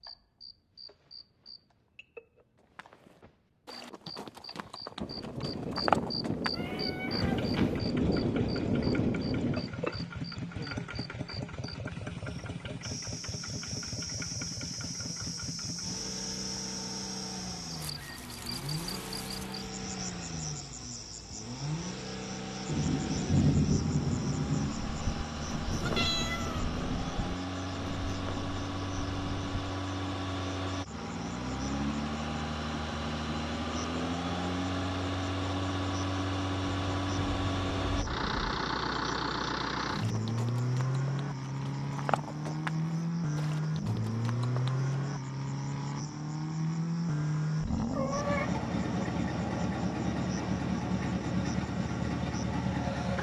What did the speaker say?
(no speech)